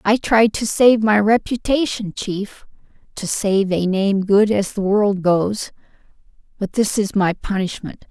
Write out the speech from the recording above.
I tried to save my reputation, Chief, to save a name good as the world goes. But this is my punishment.